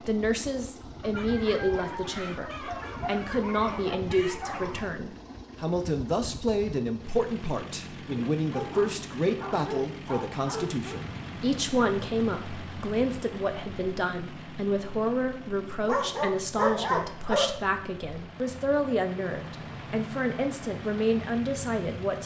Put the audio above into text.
The nurses immediately left the chamber and could not be induced to return. Hamilton thus played an important part in winning the first great battle for the Constitution. Each one came up, glanced at what had been done, and with horror, reproach, and astonishment pushed back again. He was thoroughly unnerved, and for an instant remained undecided what